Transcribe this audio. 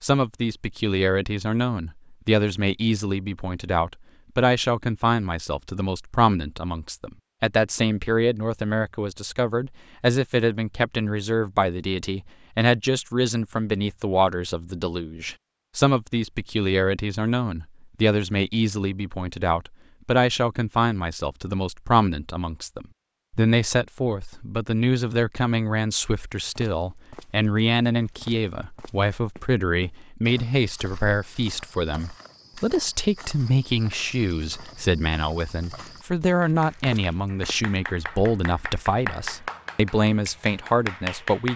Some of these peculiarities are known, the others may easily be pointed out, but I shall confine myself to the most prominent amongst them. At that same period North America was discovered, as if it had been kept in reserve by the deity, and had just risen from beneath the waters of the deluge. Some of these peculiarities are known, the others may easily be pointed out, but I shall confine myself to the most prominent amongst them. Then they set forth, but the news of their coming ran swifter still, and Rhiannon and Kieva, wife of Pryderi, made haste to prepare a feast for them. "Let us take to making shoes," said Manawyddan, "for there are not any among the shoemakers bold enough to fight us. They blame as faint-heartedness what we